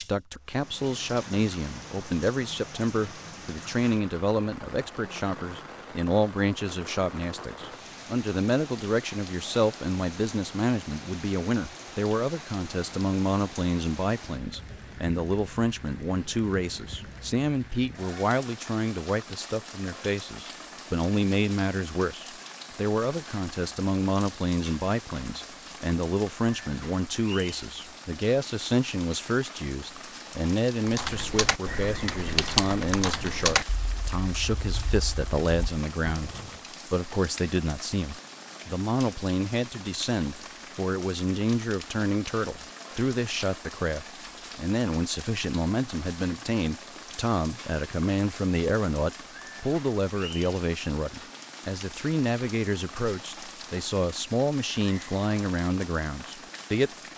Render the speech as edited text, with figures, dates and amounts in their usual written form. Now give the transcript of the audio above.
Dr. Capsule's Shopnasium, opened every September for the training and development of expert shoppers in all branches of shopnastics. Under the medical direction of yourself and my business management would be a winner. There were other contests among monoplanes and biplanes, and the little Frenchman won 2 races. Sam and Pete were wildly trying to wipe the stuff from their faces, but only made matters worse. There were other contests among monoplanes and biplanes, and the little Frenchman won 2 races. The gas Ascension was first used, and Ned and Mr. Swift were passengers with Tom and Mr. Sharp. Tom shook his fist at the lads on the ground, but of course they did not see him. The monoplane had to descend, for it was in danger of turning turtle. Through this shot the craft, and then, when sufficient momentum had been obtained, Tom, at a command from the aeronaut, pulled the lever of the elevation rudder. As the 3 navigators approached, they saw a small machine flying around the grounds. "See it?"